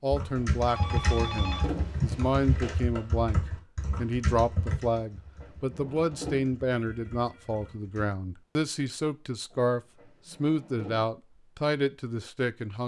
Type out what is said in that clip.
All turned black before him. His mind became a blank, and he dropped the flag. But the blood-stained banner did not fall to the ground. This he soaked his scarf, smoothed it out, tied it to the stick, and hung